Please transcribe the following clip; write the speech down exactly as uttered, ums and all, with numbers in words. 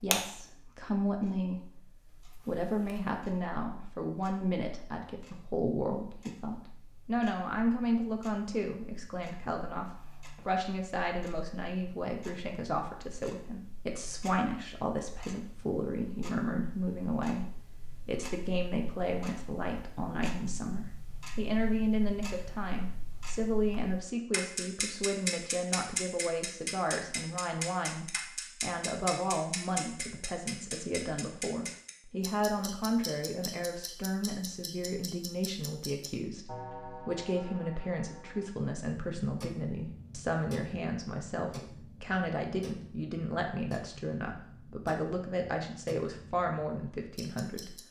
Yes, come what may, whatever may happen now, for one minute I'd give the whole world, he thought. No, no, I'm coming to look on too, exclaimed Kelvinoff, brushing aside in the most naive way Grushenka's offer to sit with him. It's swinish, all this peasant foolery, he murmured, moving away. It's the game they play when it's light all night in summer. He intervened in the nick of time, civilly and obsequiously persuading Mitya not to give away cigars and Rhine wine, and, above all, money to the peasants as he had done before. He had, on the contrary, an air of stern and severe indignation with the accused, which gave him an appearance of truthfulness and personal dignity. Some in your hands, myself. Counted I didn't. You didn't let me, that's true enough. But by the look of it, I should say it was far more than fifteen hundred.